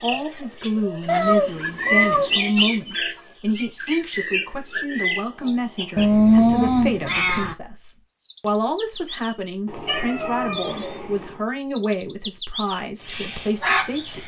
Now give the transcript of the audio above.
All his gloom and misery vanished in a moment, and he anxiously questioned the welcome messenger as to the fate of the princess. While all this was happening, Prince Ratibor was hurrying away with his prize to a place of safety.